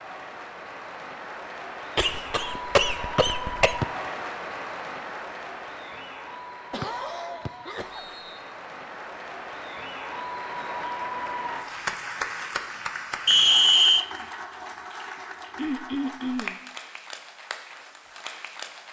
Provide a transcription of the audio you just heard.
(no speech)